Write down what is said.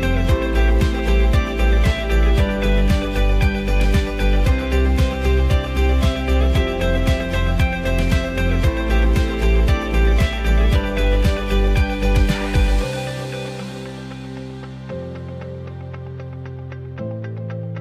(no speech)